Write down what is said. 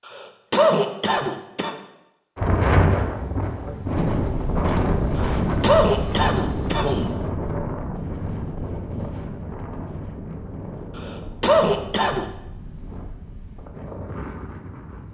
(no speech)